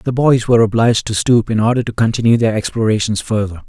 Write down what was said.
The boys were obliged to stoop in order to continue their explorations further.